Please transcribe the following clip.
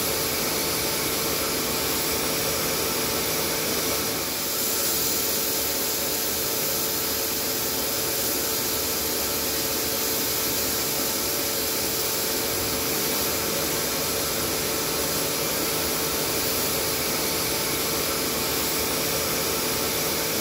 (no speech)